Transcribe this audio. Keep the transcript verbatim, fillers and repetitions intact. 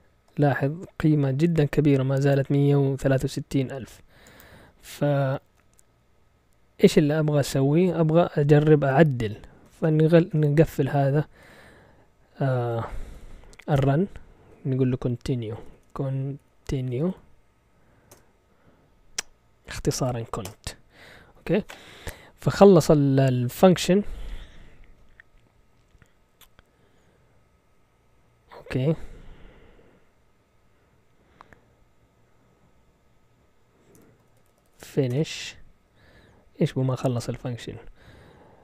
لاحظ قيمة جدا كبيرة ما زالت مية وثلاثة وستين ألف. ف إيش اللي أبغى أسويه؟ أبغى أجرب أعدل، فنقفل هذا آه الرن، نقول له continue continue اختصارا كنت. اوكي، فخلص الفانكشن. اوكي، finish. ايش بما خلص الفانكشن؟